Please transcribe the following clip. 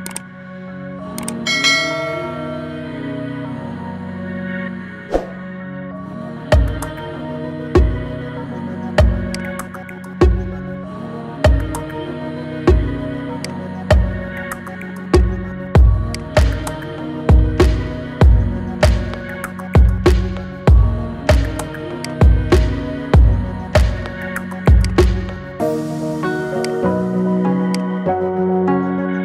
(no speech)